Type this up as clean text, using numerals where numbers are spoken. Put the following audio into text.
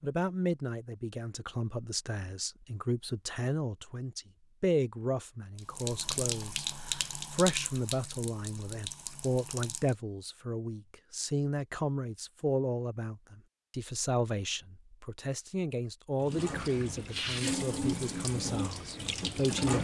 But about midnight they began to clump up the stairs in groups of 10 or 20, big rough men in coarse clothes, fresh from the battle line where they had fought like devils for a week, seeing their comrades fall all about them, for salvation, protesting against all the decrees of the Council of People's Commissars, voting